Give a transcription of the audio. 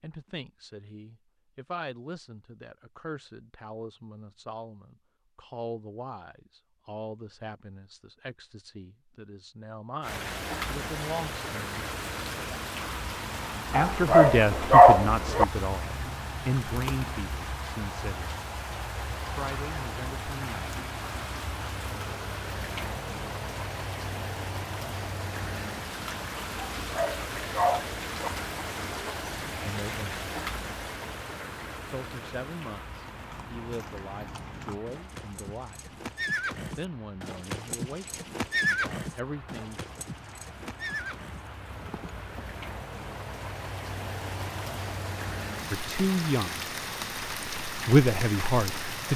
And to think, said he, if I had listened to that accursed talisman of Solomon, called the wise, all this happiness, this ecstasy that is now mine, would have been long since. After her death, he could not sleep at all, and brain fever soon set in. Friday, November 29th. So for 7 months, he lived a life of joy and delight. Then one morning he awakened and found everything. For too young. With a heavy heart, the